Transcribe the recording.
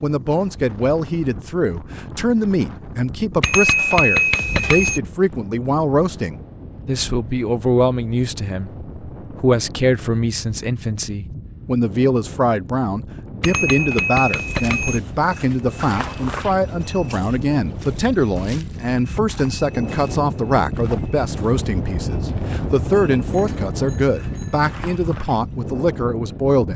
When the bones get well heated through, turn the meat and keep a brisk fire. Baste it frequently while roasting. This will be overwhelming news to him, who has cared for me since infancy. When the veal is fried brown, dip it into the batter, then put it back into the fat and fry it until brown again. The tenderloin and first and second cuts off the rack are the best roasting pieces. The third and fourth cuts are good. Back into the pot with the liquor it was boiled in.